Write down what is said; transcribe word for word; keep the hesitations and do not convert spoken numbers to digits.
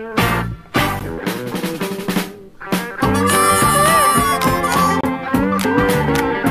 (no speech)